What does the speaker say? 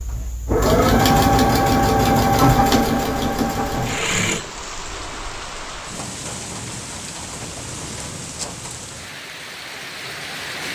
(no speech)